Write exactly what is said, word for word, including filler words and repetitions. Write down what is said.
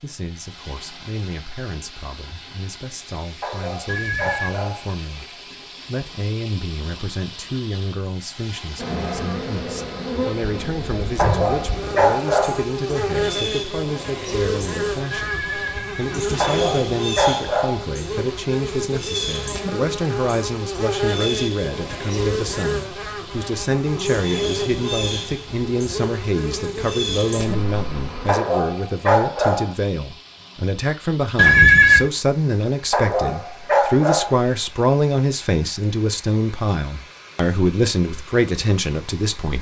This is, of course, mainly a parent's problem, and is best solved by resorting to the following formula. Let A and B represent two young girls finishing schools in the East. When they returned from a visit to Richmond, the ladies took it into their heads that the parlors looked very old-fashioned, and it was decided by them in secret conclave that a change was necessary. The western horizon was blushing rosy red at the coming of the sun, whose descending chariot was hidden by the thick Indian summer haze that covered lowland and mountain, as it were, with a violet-tinted veil. An attack from behind, so sudden and unexpected, threw the squire sprawling on his face into a stone pile. The squire, who had listened with great attention up to this point,